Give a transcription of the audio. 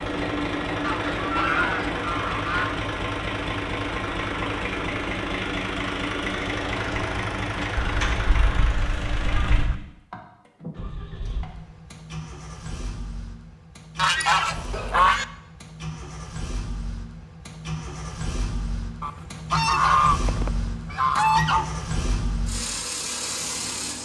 (no speech)